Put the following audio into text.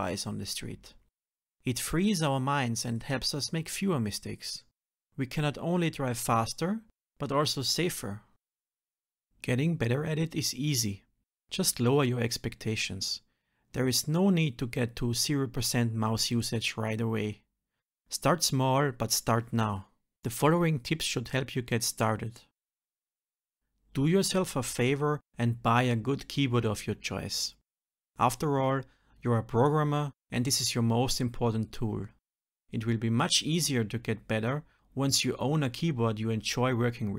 eyes on the street. It frees our minds and helps us make fewer mistakes. We can not only drive faster, but also safer. Getting better at it is easy. Just lower your expectations. There is no need to get to 0% mouse usage right away. Start small, but start now. The following tips should help you get started. Do yourself a favor and buy a good keyboard of your choice. After all, you're a programmer and this is your most important tool. It will be much easier to get better once you own a keyboard you enjoy working with.